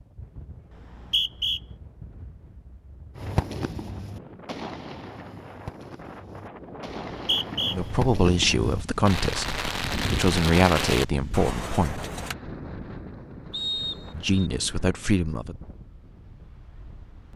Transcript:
The probable issue of the contest, which was in reality the important point. Genius without freedom loving.